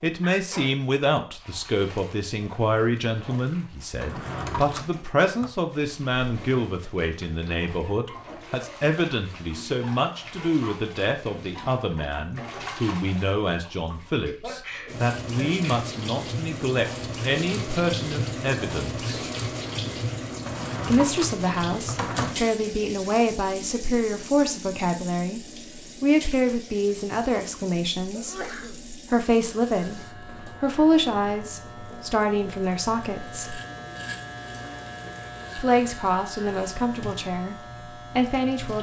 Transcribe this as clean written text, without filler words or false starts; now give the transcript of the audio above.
"It may seem without the scope of this inquiry, gentlemen," he said, "but the presence of this man Gilverthwaite in the neighbourhood has evidently so much to do with the death of the other man, whom we know as John Phillips, that we must not neglect any pertinent evidence." The mistress of the house, fairly beaten away by superior force of vocabulary, reappeared with these and other exclamations, her face livid, her foolish eyes starting from their sockets, legs crossed in the most comfortable chair, and Fanny twirled